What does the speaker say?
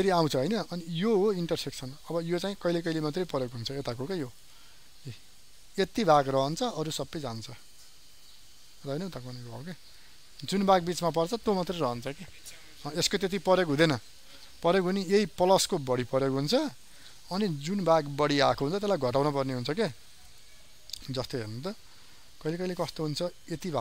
फेरि आउँछ हैन अनि यो हो इन्टरसेक्सन अब यो चाहिँ कहिले कहिले मात्रै फरक हुन्छ यताको के यो यति भाग रहन्छ अरु सबै जान्छ हैन उता पनि हो के जुन भाग बीचमा पर्छ त्यो मात्रै रहन्छ के यसको त्यति फरक हुँदैन फरक हुने यही प्लसको बढी फरक हुन्छ अनि जुन भाग बढी आएको हुन्छ त्यसलाई घटाउन पर्ने हुन्छ के जस्तै हेर्नु त कहिले कहिले कस्तो हुन्छ यति